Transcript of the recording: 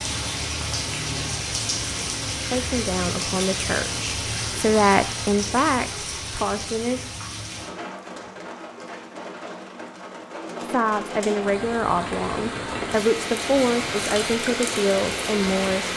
taken down upon the church, so that, in fact, parsonage sides have been regular oblong, of which the fourth is open to the fields and moors